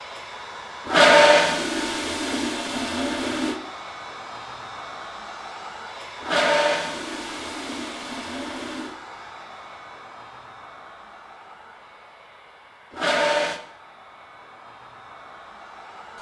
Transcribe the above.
(no speech)